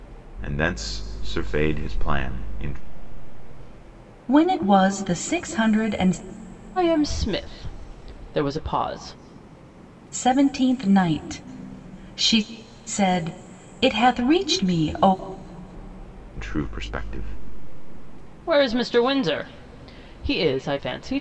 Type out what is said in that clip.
and thence surveyed his plan. When it was the 600 and... I am Smith. There was a pause. 17th night. She said, "It hath reached me, O..." True perspective. Where is Mr. Windsor? He is, I fancy,